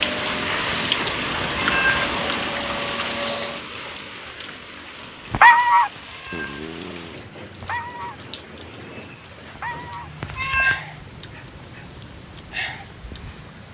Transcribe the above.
(no speech)